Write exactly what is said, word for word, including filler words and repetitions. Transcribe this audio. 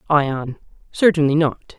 Ion, certainly not.